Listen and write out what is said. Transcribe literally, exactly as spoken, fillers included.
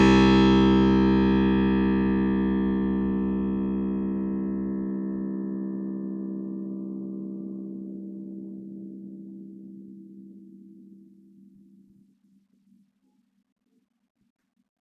(no speech)